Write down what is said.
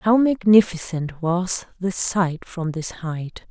How magnificent was the sight from this height!